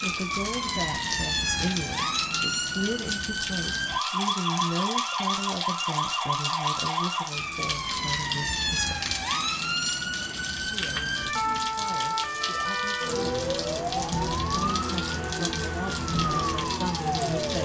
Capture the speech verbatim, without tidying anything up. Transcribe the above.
With the gold back check inward, it slid into place, leaving no shadow of a doubt that it had originally formed part of this ticket. Leo took his fire, the apple-sliced, and the tiny tucker from the watching glass and thumbed it in his face.